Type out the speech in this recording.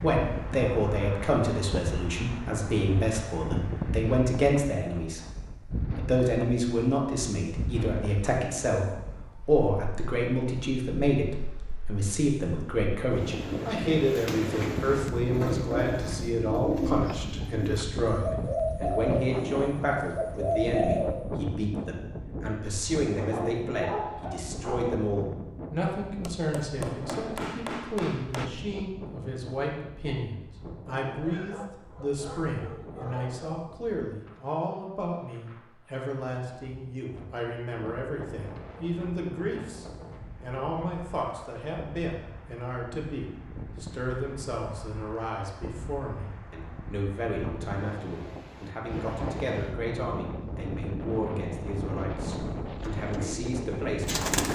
When, therefore, they had come to this resolution, as being best for them, they went against their enemies. But those enemies were not dismayed, either at the attack itself, or at the great multitudes that made it, and received them with great courage. I hated everything earthly and was glad to see it all punished and destroyed. And when he had joined battle with the enemy, he beat them, and pursuing them as they fled, he destroyed them all. Nothing concerns him except to keep clean the sheen of his white pinions. I breathed the spring, and I saw clearly all about me everlasting youth. I remember everything, even the griefs, and all my thoughts that have been and are to be stir themselves and arise before me. And no very long time afterward, and having gotten together a great army, they made war against the Israelites, and having seized the place,